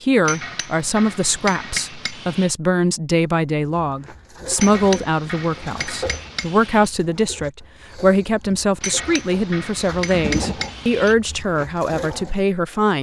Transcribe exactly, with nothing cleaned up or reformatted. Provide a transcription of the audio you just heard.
Here are some of the scraps of Miss Burns' day-by-day log, smuggled out of the workhouse. The workhouse to the district, where he kept himself discreetly hidden for several days. He urged her, however, to pay her fine.